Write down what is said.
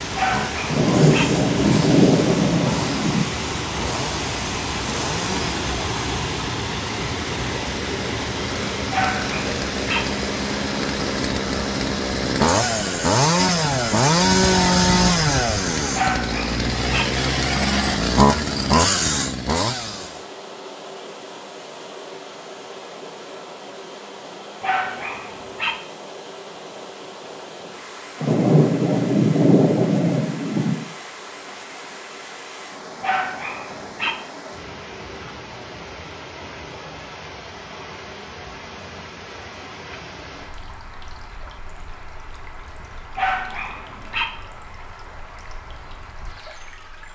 (no speech)